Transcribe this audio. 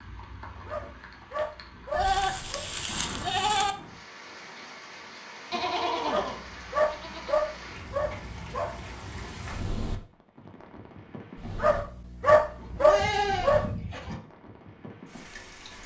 (no speech)